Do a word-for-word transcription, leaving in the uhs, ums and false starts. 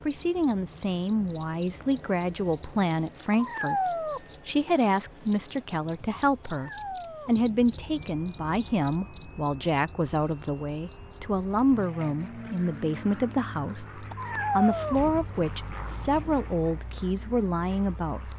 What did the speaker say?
Proceeding on the same wisely gradual plan at Frankfort, she had asked Mr. Keller to help her, and had been taken by him, while Jack was out of the way, to a lumber room in the basement of the house, on the floor of which several old keys were lying about.